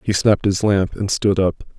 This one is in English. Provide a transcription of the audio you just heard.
He snapped his lamp and stood up.